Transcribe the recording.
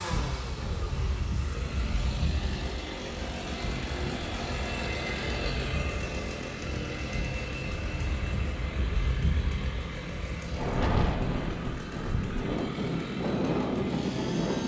(no speech)